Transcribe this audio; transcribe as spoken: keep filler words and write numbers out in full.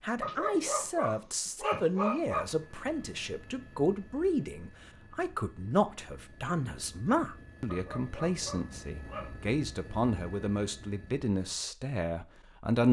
Had I served seven years' apprenticeship to good breeding, I could not have done as much. A complacency gazed upon her with a most libidinous stare, and